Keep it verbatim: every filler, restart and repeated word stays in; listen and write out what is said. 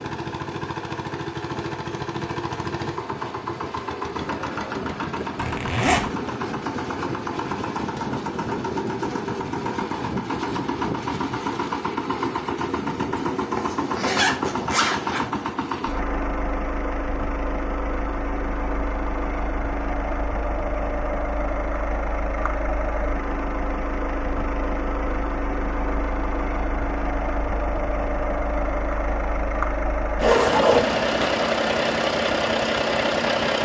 (no speech)